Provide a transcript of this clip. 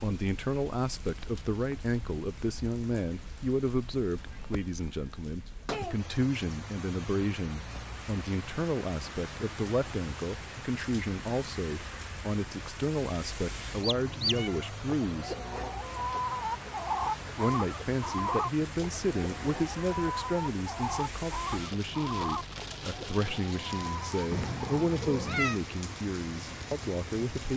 On the internal aspect of the right ankle of this young man you would have observed, ladies and gentlemen, a contusion and an abrasion. On the internal aspect of the left ankle, a contusion also. On its external aspect, a large yellowish bruise. One might fancy that he had been sitting with his nether extremities in some complicated machinery, a threshing machine, say, or one of those haymaking furies. Locker with a